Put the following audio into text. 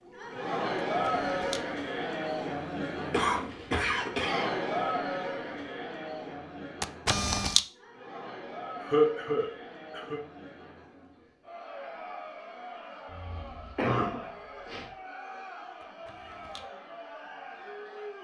(no speech)